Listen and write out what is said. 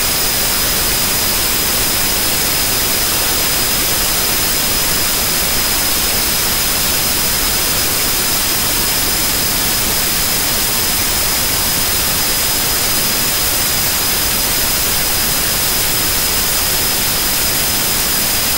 (no speech)